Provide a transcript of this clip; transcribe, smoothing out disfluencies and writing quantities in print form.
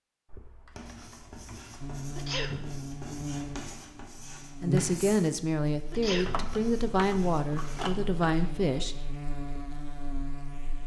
And this again is merely a theory to bring the divine water or the divine fish